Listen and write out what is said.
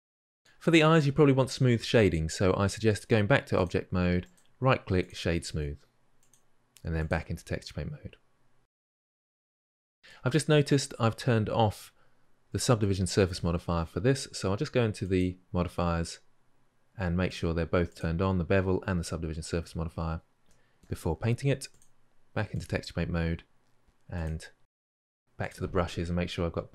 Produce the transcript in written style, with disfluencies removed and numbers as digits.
For the eyes, you probably want smooth shading, so I suggest going back to object mode, right click, shade smooth, and then back into texture paint mode. I've just noticed I've turned off the subdivision surface modifier for this, so I'll just go into the modifiers and make sure they're both turned on, the bevel and the subdivision surface modifier, before painting it. Back into texture paint mode and back to the brushes and make sure I've got